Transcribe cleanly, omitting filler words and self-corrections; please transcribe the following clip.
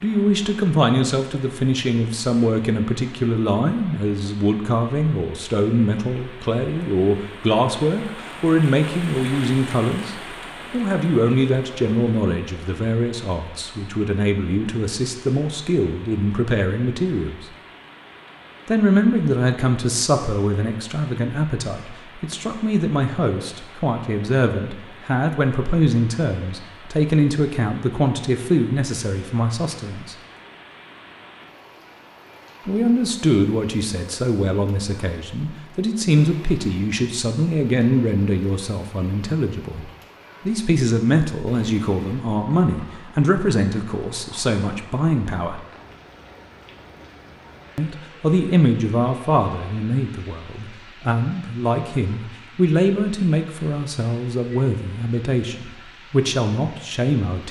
Do you wish to confine yourself to the finishing of some work in a particular line, as wood carving, or stone, metal, clay, or glasswork, or in making or using colours? Or have you only that general knowledge of the various arts which would enable you to assist the more skilled in preparing materials? Then, remembering that I had come to supper with an extravagant appetite, it struck me that my host, quietly observant, had, when proposing terms, taken into account the quantity of food necessary for my sustenance. We understood what you said so well on this occasion that it seems a pity you should suddenly again render yourself unintelligible. These pieces of metal, as you call them, are money, and represent, of course, so much buying power. Are the image of our Father who made the world, and, like him, we labour to make for ourselves a worthy habitation, which shall not shame our